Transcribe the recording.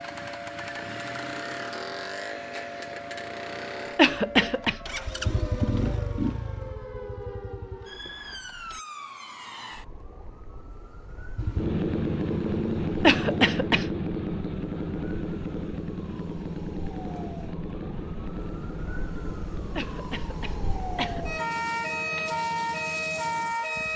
(no speech)